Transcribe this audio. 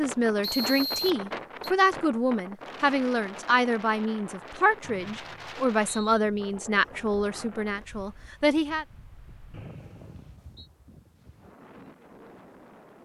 Mrs. Miller to drink tea, for that good woman, having learnt either by means of Partridge, or by some other means natural or supernatural, that he had